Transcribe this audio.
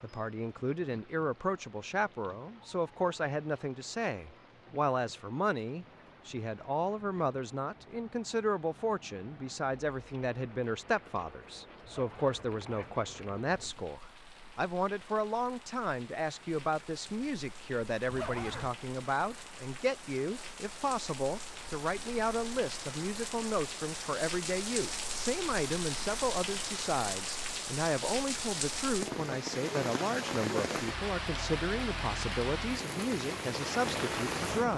The party included an irreproachable chaperone, so of course I had nothing to say, while as for money, she had all of her mother's not inconsiderable fortune, besides everything that had been her stepfather's, so of course there was no question on that score. I've wanted for a long time to ask you about this music cure that everybody is talking about, and get you, if possible, to write me out a list of musical nostrums for everyday use. Same item and several others besides, and I have only told the truth when I say that a large number of people are considering the possibilities of music as a substitute for drugs.